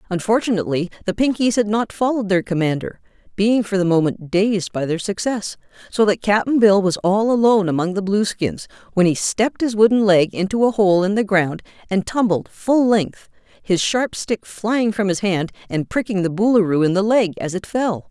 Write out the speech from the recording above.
Unfortunately, the Pinkies had not followed their commander, being for the moment dazed by their success, so that Cap'n Bill was all alone among the Blueskins when he stepped his wooden leg into a hole in the ground and tumbled full length, his sharp stick flying from his hand and pricking the Boolooroo in the leg as it fell.